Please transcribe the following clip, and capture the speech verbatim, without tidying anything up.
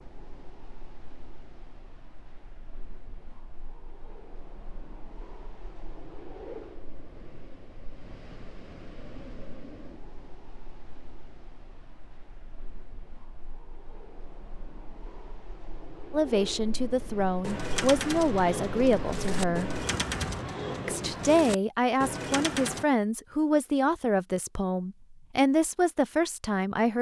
Elevation to the throne was no wise agreeable to her. Next day, I asked one of his friends who was the author of this poem, and this was the first time I heard